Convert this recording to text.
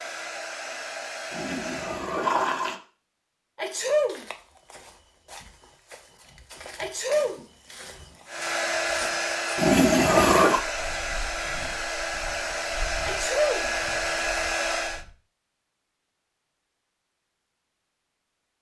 Achoo! Achoo!